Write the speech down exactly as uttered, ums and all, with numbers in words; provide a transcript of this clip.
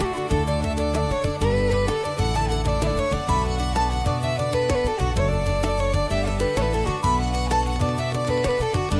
(no speech)